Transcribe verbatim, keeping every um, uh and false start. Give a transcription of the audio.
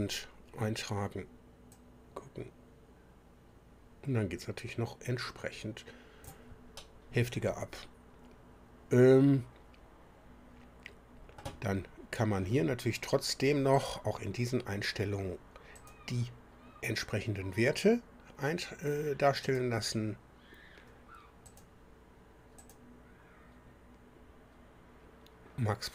eintragen. Gucken. Und dann geht es natürlich noch entsprechend heftiger ab. Ähm, dann kann man hier natürlich trotzdem noch, auch in diesen Einstellungen, die entsprechenden Werte ein, äh, darstellen lassen. Max